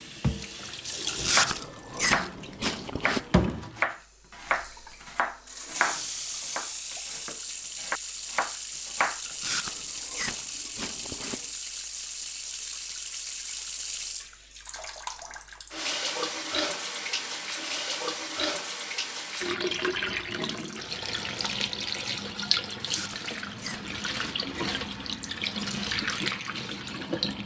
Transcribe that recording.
(no speech)